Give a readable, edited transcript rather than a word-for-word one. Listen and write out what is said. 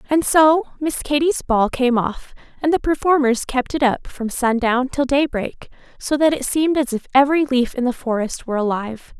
And so, Miss Katie's ball came off, and the performers kept it up from sundown till daybreak, so that it seemed as if every leaf in the forest were alive.